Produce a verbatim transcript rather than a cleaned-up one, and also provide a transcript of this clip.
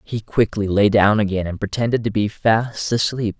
He quickly lay down again and pretended to be fast asleep.